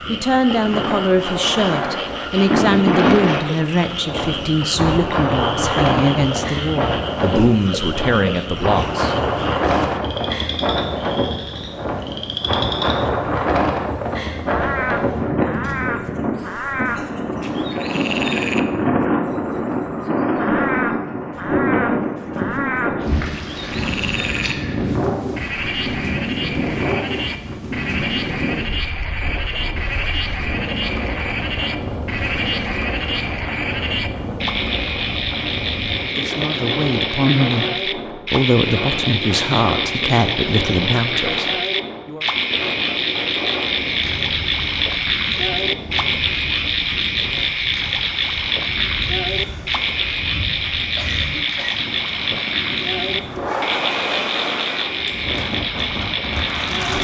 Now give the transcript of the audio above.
He turned down the collar of his shirt and examined the wound in a wretched 15-sou looking-glass hanging against the wall. The booms were tearing at the blocks. His mother weighed upon him, although at the bottom of his heart he cared but little about it.